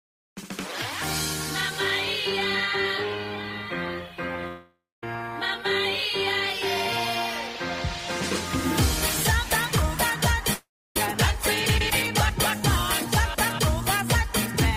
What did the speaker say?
(no speech)